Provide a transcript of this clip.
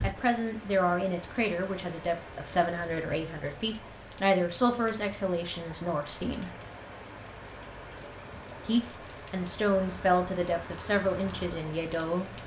At present, there are in its crater, which has a depth of 700 or 800 feet, neither sulfurous exhalations nor steam. Heat and stones fell to the depth of several inches in Yedo,